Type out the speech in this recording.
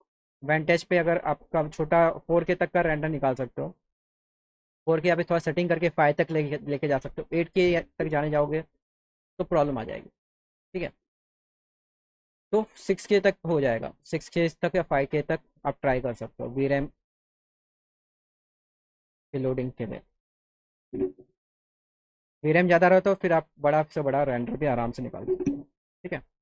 वेंटेज पे अगर आपका छोटा 4K तक का रेंडर निकाल सकते हो, 4K यहाँ पे थोड़ा सेटिंग करके 5 तक लेके जा सकते हो, 8K तक जाने जाओगे तो प्रॉब्लम आ जाएगी, ठीक है। तो 6K तक हो जाएगा, 6K तक या 5K तक आप ट्राई कर सकते हो VRAM के लोडिंग के लिए। VRAM ज़्यादा रहो तो फिर आप बड़ा से बड़ा रेंडर भी आराम से निकाल सकते हो, ठीक है।